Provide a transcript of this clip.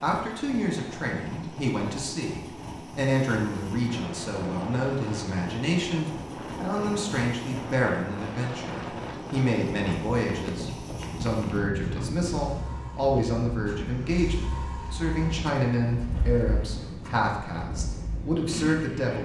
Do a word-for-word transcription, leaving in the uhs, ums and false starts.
After two years of training, he went to sea, and entering the region so well known to his imagination, found them strangely barren in adventure. He made many voyages, was on the verge of dismissal, always on the verge of engagement, serving Chinamen, Arabs, half-caste, would have served the devil